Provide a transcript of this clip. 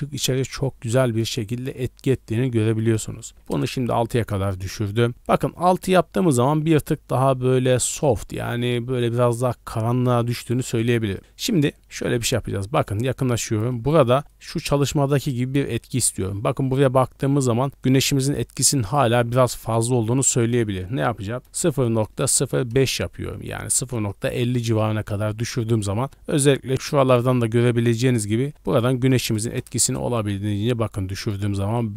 içeri çok güzel bir şekilde etki ettiğini görebiliyorsunuz. Bunu şimdi 6'ya kadar düşürdüm. Bakın 6 yaptığımız zaman bir tık daha böyle soft, yani böyle biraz daha karanlığa düştüğünü söyleyebilirim. Şimdi şöyle bir şey yapacağız. Bakın yakınlaşıyorum. Burada şu çalışmadaki gibi bir etki istiyorum. Bakın buraya baktığımız zaman güneşimizin etkisinin hala biraz fazla olduğunu söyleyebilir. Ne yapacağım? 0.05 yapıyorum. Yani 0.50 civarına kadar düşürdüğüm zaman özellikle şuralardan da görebileceğiniz gibi buradan güneşimizin etkisini olabildiğince bakın düşürdüğüm zaman